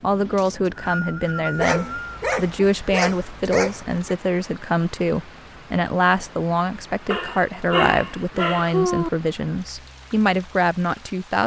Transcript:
All the girls who had come had been there then. The Jewish band with fiddles and zithers had come too, and at last the long-expected cart had arrived with the wines and provisions. He might have grabbed not 2,000